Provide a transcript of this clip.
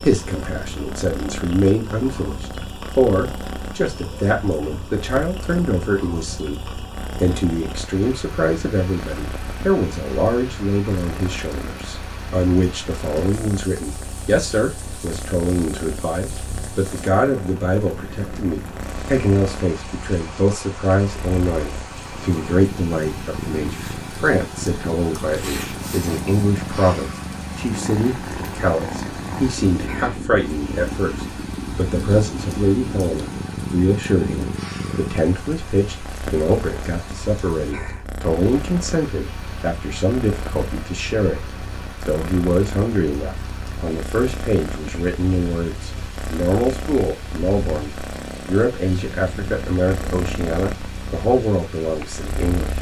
His compassionate sentence remained unfinished, for, just at that moment, the child turned over in his sleep, and to the extreme surprise of everybody, there was a large label on his shoulders, on which the following was written. "Yes, sir," was Trolling's reply, "but the God of the Bible protected me." Paganel's face betrayed both surprise and annoyance, to the great delight of the Major. "France," said Trolling quietly, "is an English province. Chief city, Calais." He seemed half frightened at first, but the presence of Lady Helena reassured him. The tent was pitched, and Ulrich got the supper ready. Trolling consented, after some difficulty, to share it, though he was hungry enough. On the first page was written the words, "Normal School, Melbourne, Europe, Asia, Africa, America, Oceania. The whole world belongs to the English."